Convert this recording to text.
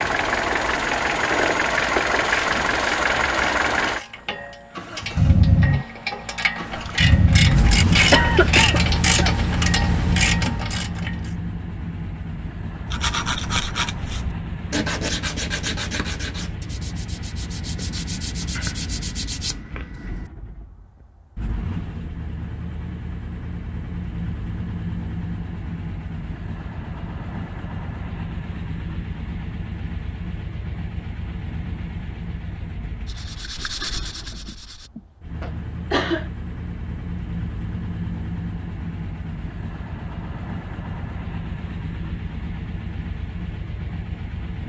(no speech)